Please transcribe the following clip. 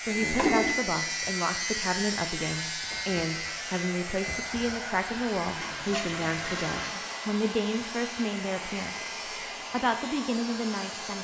So he took out the box and locked the cabinet up again, and, having replaced the key in the crack in the wall, hastened down to the garden. When the Danes first made their appearance, about the beginning of the 9th century,